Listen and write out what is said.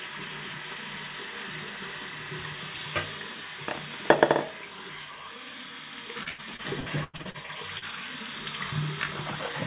(no speech)